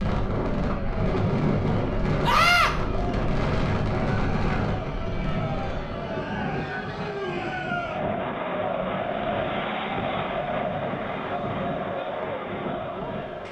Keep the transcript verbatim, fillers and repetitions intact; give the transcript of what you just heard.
(no speech)